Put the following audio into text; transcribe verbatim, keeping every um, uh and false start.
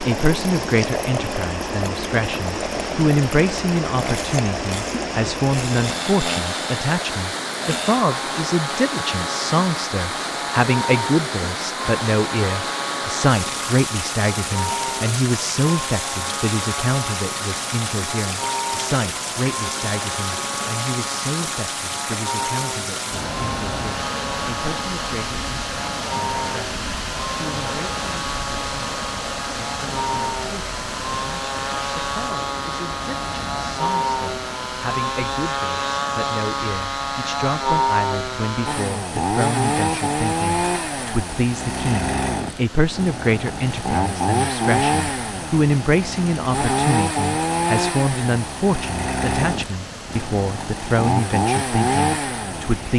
A person of greater enterprise than discretion, who in embracing an opportunity has formed an unfortunate attachment. The frog is a diligent songster, having a good voice but no ear. The sight greatly staggered him, and he was so affected that his account of it was incoherent. The sight greatly staggered him, and he was so affected that his account of it was incoherent. A person of greater enterprise than discretion, who in embracing songster, having a good voice but no ear. Each dropped one eyelid when before the throne he ventured thinking would please the king. A person of greater enterprise than discretion, who in embracing an opportunity has formed an unfortunate attachment. Before the throne he ventured thinking would please